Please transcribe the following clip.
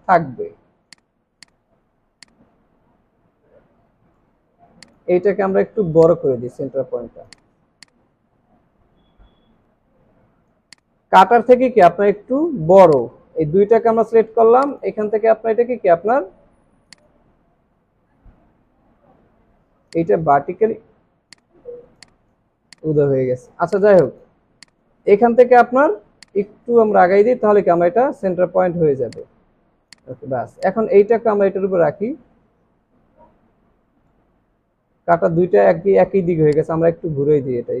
থাকবে। এইটাকে আমরা একটু বড় করে দিই সেন্টার পয়েন্টটা। কাটার থেকে কি আপনার একটু বড়, এই দুইটাকে আমরা সিলেক্ট করলাম, এখান থেকে আপনার এটাকে কি আপনার এইটা ভার্টিক্যালি উদয় হয়ে গেছে। আচ্ছা যাই হোক, এখান থেকে আপনার একটু আমরা আগাই দিই, তাহলে কি আমরা এটা সেন্টার পয়েন্ট হয়ে যাবে। ওকে বাস, এখন এইটাকে আমরা এটার উপর রাখি। কাটা দুইটা একই দিক হয়ে গেছে, আমরা একটু ঘুরে দিই এটা।